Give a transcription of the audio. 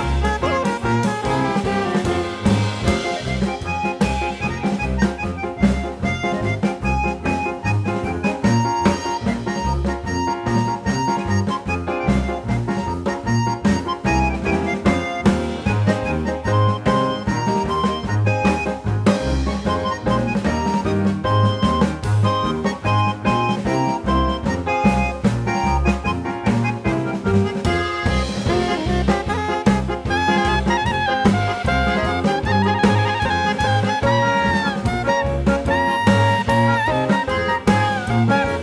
(no speech)